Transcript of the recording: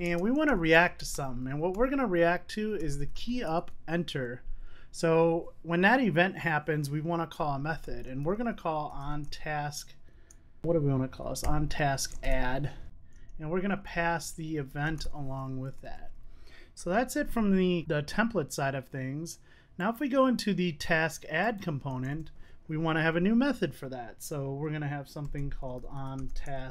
and we want to react to something. And what we're going to react to is the key up enter. So when that event happens, we want to call a method, and we're going to call on task. What do we want to call this? On task add, and we're going to pass the event along with that. So that's it from the template side of things. Now if we go into the task add component, we want to have a new method for that. So we're going to have something called on task